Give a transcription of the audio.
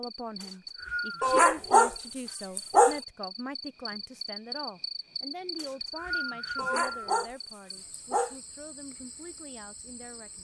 upon him. If she refused to do so, Snetkov might decline to stand at all, and then the old party might choose another of their party, which would throw them completely out in their reckoning.